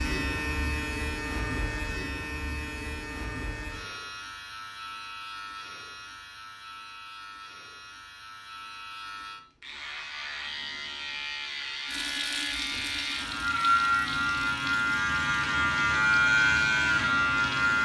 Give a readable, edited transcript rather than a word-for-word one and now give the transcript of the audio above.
(no speech)